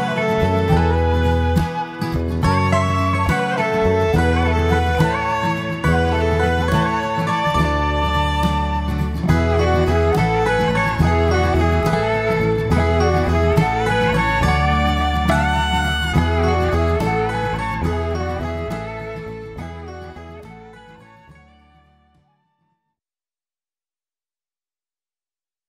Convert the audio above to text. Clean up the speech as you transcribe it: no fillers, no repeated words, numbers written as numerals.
(no speech)